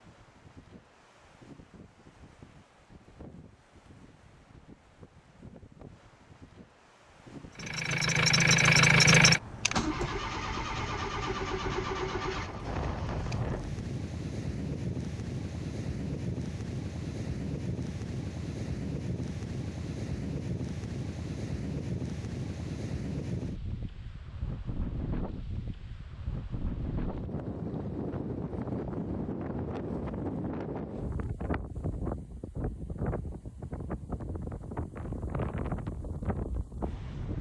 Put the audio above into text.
(no speech)